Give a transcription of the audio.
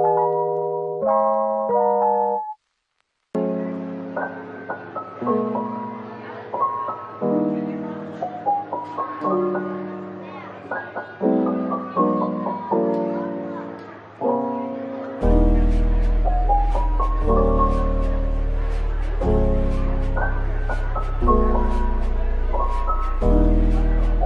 (no speech)